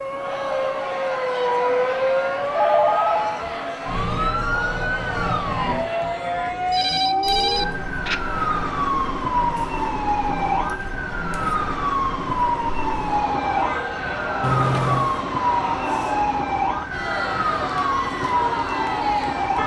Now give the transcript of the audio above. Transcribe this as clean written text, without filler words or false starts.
(no speech)